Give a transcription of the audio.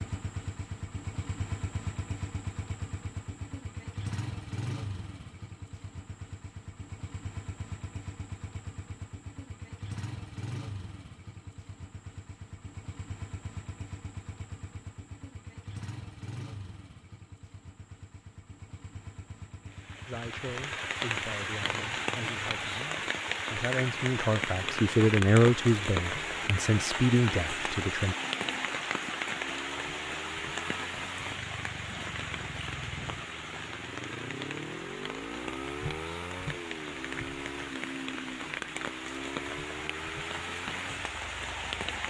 Sideshow inside the album, as he helps him. Without answering Carfax, he fitted an arrow to his bow and sent speeding death to the trench.